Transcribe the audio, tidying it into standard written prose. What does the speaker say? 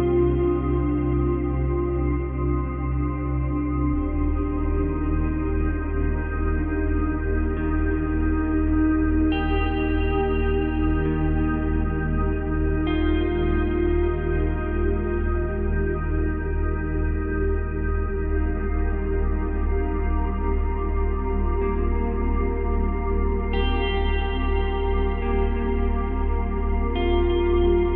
(no speech)